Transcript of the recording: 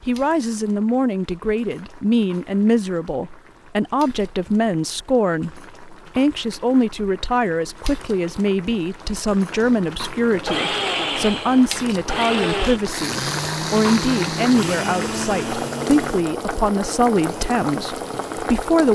He rises in the morning degraded, mean, and miserable, an object of men's scorn, anxious only to retire as quickly as may be to some German obscurity, some unseen Italian privacy, or indeed anywhere out of sight, obliquely upon the sullied Thames, before the